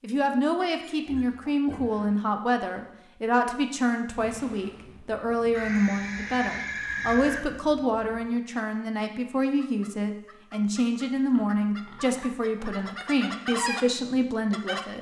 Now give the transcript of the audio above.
If you have no way of keeping your cream cool in hot weather, it ought to be churned twice a week, the earlier in the morning the better. Always put cold water in your churn the night before you use it, and change it in the morning just before you put in the cream. Be sufficiently blended with it.